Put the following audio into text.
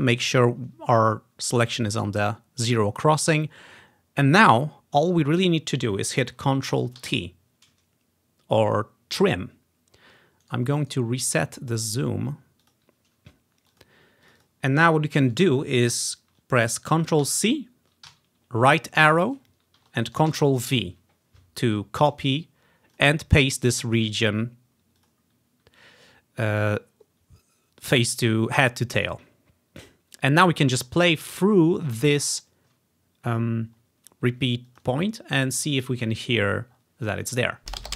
make sure our selection is on the 0 crossing. And now all we really need to do is hit Ctrl-T or trim. I'm going to reset the zoom. And now what we can do is press Ctrl-C, right arrow, and Ctrl-V to copy and paste this region face to head to tail. And now we can just play through this repeat point and see if we can hear that it's there.